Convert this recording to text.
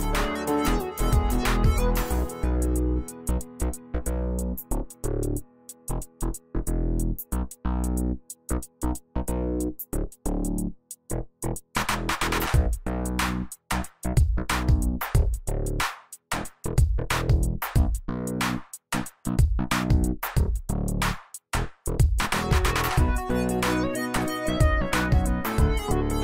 (no speech)